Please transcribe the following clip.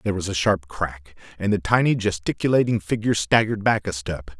There was a sharp crack, and the tiny gesticulating figure staggered back a step.